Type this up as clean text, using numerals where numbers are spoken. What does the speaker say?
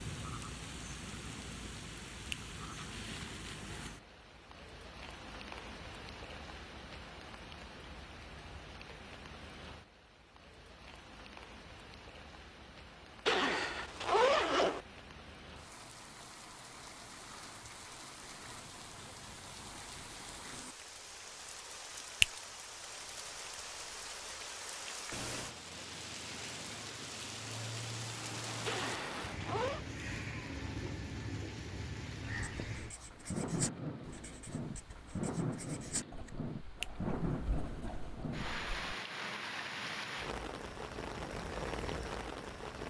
(no speech)